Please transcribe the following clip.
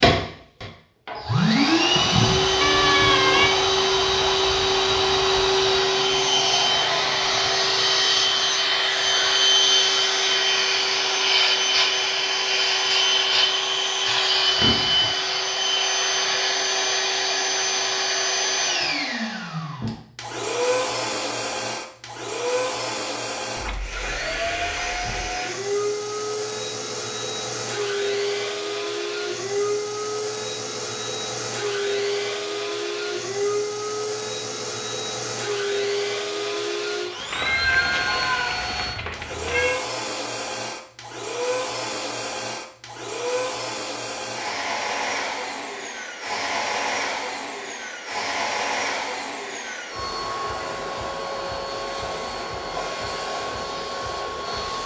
(no speech)